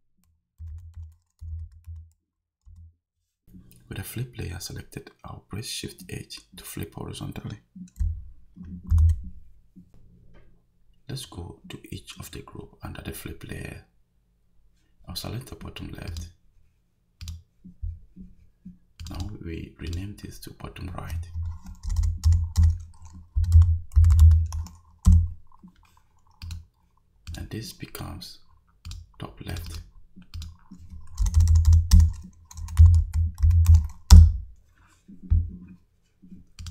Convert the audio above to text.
With the flip layer selected, I'll press Shift H to flip horizontally. Let's go to each of the group under the flip layer. I'll select the bottom left. Now we rename this to bottom right. And this becomes top left.